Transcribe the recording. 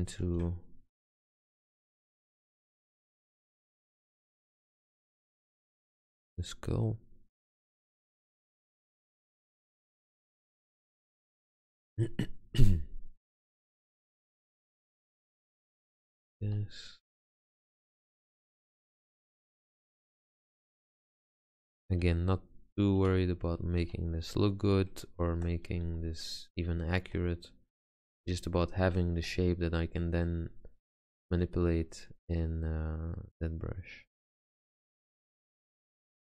to let's go. Yes. Again, not too worried about making this look good or making this even accurate. Just about having the shape that I can then manipulate in that brush.